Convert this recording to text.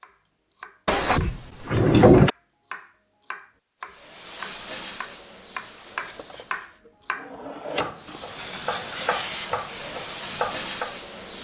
(no speech)